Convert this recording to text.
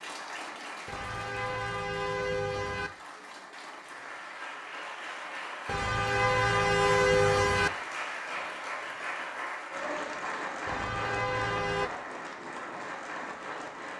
(no speech)